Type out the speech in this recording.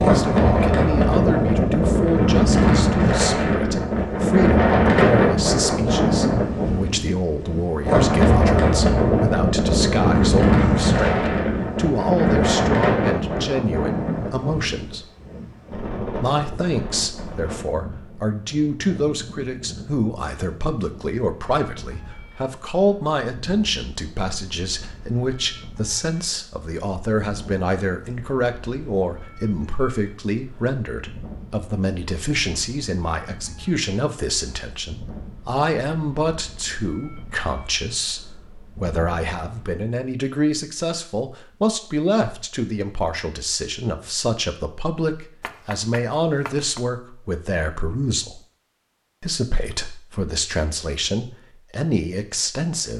First of all, can any other reader do full justice to the spirit, freedom, glorious speeches, in which the old warriors give utterance, without disguise or restraint, to all their strong and genuine emotions? My thanks, therefore, are due to those critics who, either publicly or privately, have called my attention to passages in which the sense of the author has been either incorrectly or imperfectly rendered. Of the many deficiencies in my execution of this intention, I am but too conscious. Whether I have been in any degree successful must be left to the impartial decision of such of the public as may honor this work with their perusal. Anticipate for this translation any extensive